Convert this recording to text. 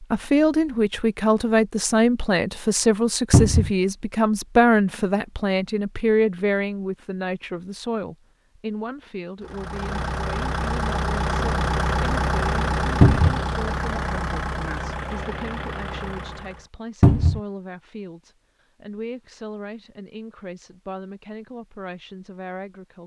A field in which we cultivate the same plant for several successive years becomes barren for that plant in a period varying with the nature of the soil. In one field it will be in 3, in another in 7, in a third in 100 is the chemical action which takes place in the soil of our fields, and we accelerate and increase it by the mechanical operations of our agriculture.